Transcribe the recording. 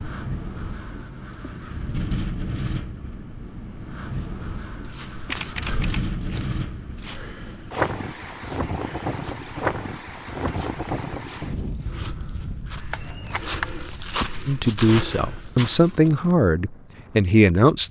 To do so on something hard, and he announced